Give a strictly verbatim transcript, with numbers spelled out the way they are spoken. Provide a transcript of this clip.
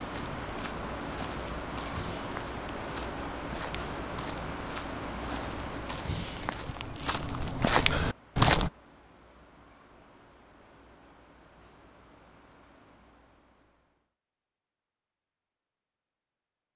(no speech)